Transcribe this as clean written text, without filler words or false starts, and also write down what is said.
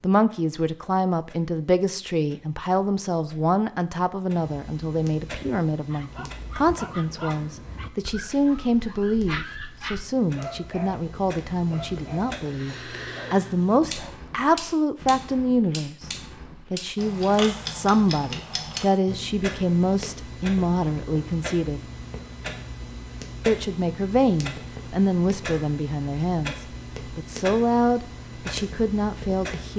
The monkeys were to climb up into the biggest tree and pile themselves one on top of another until they made a pyramid of monkeys. Consequence was that she soon came to believe, so soon that she could not recall the time when she did not believe, as the most absolute fact in the universe, that she was somebody. That is, she became most immoderately conceited. It should make her vain, and then whisper them behind their hands, but so loud that she could not fail to hear